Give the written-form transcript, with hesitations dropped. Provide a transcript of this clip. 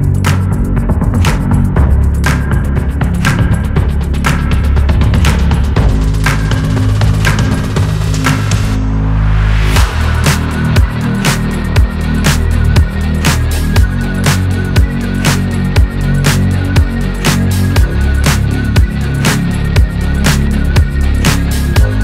(no speech)